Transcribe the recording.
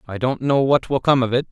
I don't know what will come of it,